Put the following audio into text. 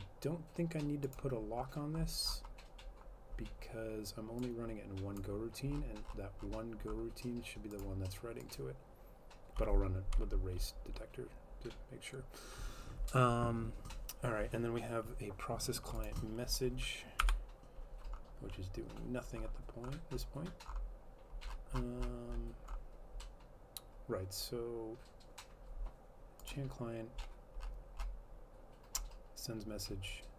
don't think I need to put a lock on this because I'm only running it in one go routine, and that one go routine should be the one that's writing to it. But I'll run it with the race detector to make sure. All right, and then we have a process client message, which is doing nothing at this point. Right, so Chan client sends message